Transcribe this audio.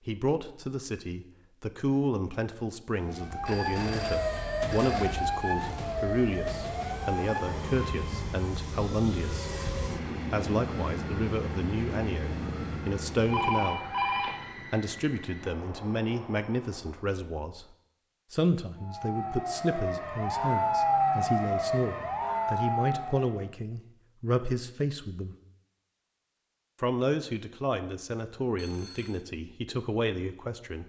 He brought to the city the cool and plentiful springs of the Claudian water, one of which is called Herulius, and the other Curtius and Albundius, as likewise the river of the new Anio, in a stone canal, and distributed them into many magnificent reservoirs. Sometimes they would put slippers on his hands as he lay snoring, that he might upon awaking rub his face with them. From those who declined the senatorian dignity he took away the equestrian,